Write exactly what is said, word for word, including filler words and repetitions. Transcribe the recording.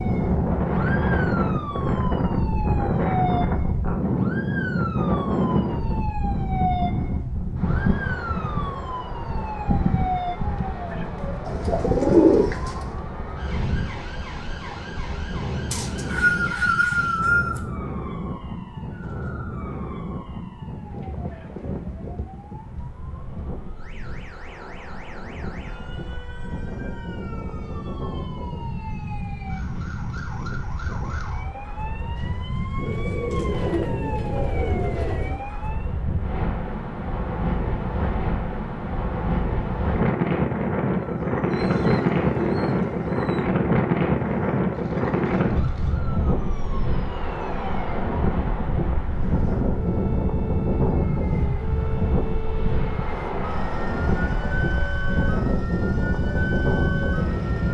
(no speech)